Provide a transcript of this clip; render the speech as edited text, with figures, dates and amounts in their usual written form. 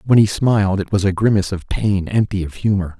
When he smiled, it was a grimace of pain, empty of humor.